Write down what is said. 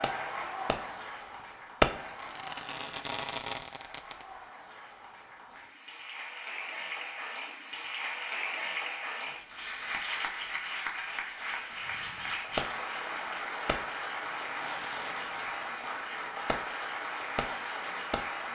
(no speech)